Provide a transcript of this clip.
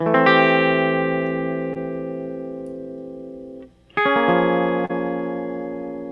(no speech)